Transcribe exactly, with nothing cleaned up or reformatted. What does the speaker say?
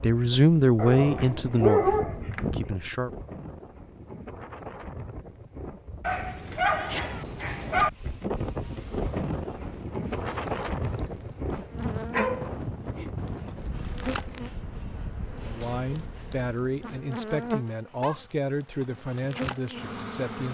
They resumed their way into the north, keeping a sharp line battery and inspecting men all scattered through the financial district to set the